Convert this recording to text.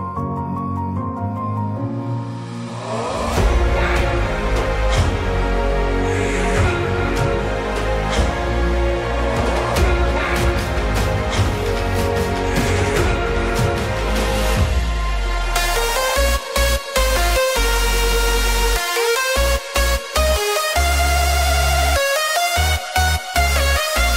(no speech)